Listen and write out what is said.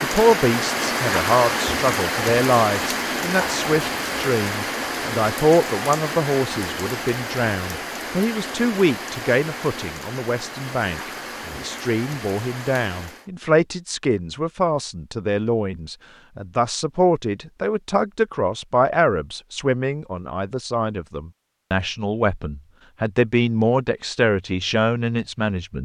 The poor beasts had a hard struggle for their lives in that swift stream, and I thought that one of the horses would have been drowned, for he was too weak to gain a footing on the western bank, and the stream bore him down. Inflated skins were fastened to their loins, and thus supported they were tugged across by Arabs swimming on either side of them. National weapon. Had there been more dexterity shown in its management,